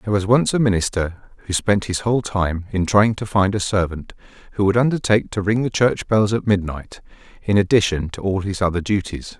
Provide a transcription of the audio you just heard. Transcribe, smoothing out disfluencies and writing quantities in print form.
There was once a minister who spent his whole time in trying to find a servant who would undertake to ring the church bells at midnight, in addition to all his other duties.